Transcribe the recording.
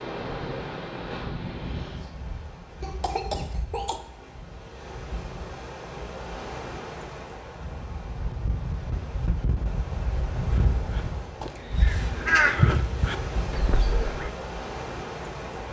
(no speech)